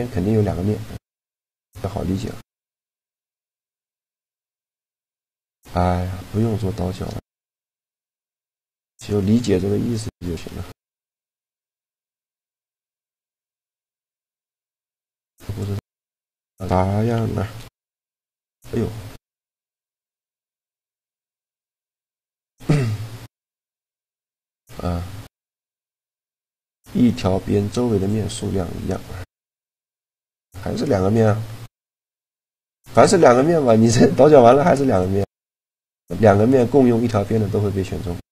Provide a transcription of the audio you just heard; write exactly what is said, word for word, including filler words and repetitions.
肯定有两个面，要好理解了。哎呀，不用做倒角了，只有理解这个意思就行了。不知道咋样呢？哎呦！啊，一条边周围的面数量一样，还是两个面啊？凡是两个面吧，你这倒角完了还是两个面，两个面共用一条边的都会被选中。